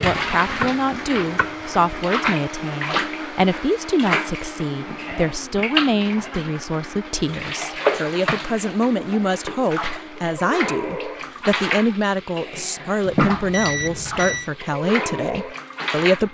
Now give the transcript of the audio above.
What craft will not do, soft words may attain, and if these do not succeed, there still remains the resource of tears. Surely at the present moment you must hope, as I do, that the enigmatical Scarlet Pimpernel will start for Calais today. Surely at the